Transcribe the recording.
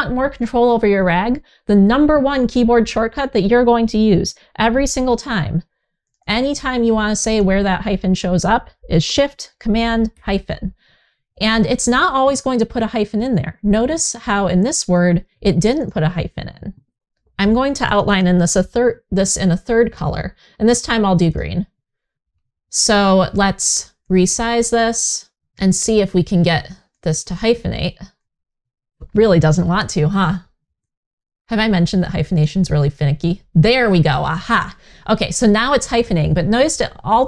want more control over your rag, the #1 keyboard shortcut that you're going to use every single time, anytime you want to say where that hyphen shows up, is Shift, Command, hyphen. And it's not always going to put a hyphen in there. Notice how in this word, it didn't put a hyphen in. I'm going to outline in this in a third color, and this time I'll do green. So let's resize this and see if we can get this to hyphenate. Really doesn't want to, huh? Have I mentioned that hyphenation's really finicky? There we go, aha. Okay, so now it's hyphenating, but notice it all